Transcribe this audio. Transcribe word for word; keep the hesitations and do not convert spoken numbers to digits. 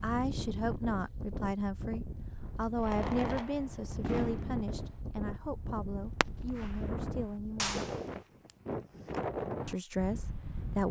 "I should hope not," replied Humphrey, "although I have never been so severely punished; and I hope, Pablo, you will never steal any more."